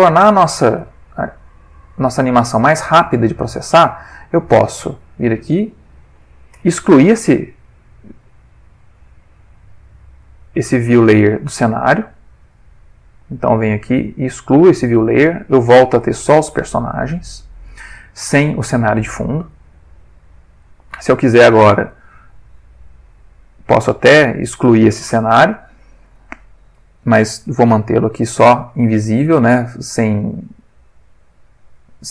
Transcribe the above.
tornar a nossa animação mais rápida de processar, eu posso vir aqui, excluir esse view layer do cenário. Então eu venho aqui e excluo esse view layer, eu volto a ter só os personagens, sem o cenário de fundo. Se eu quiser agora, posso até excluir esse cenário, mas vou mantê-lo aqui só invisível, né, sem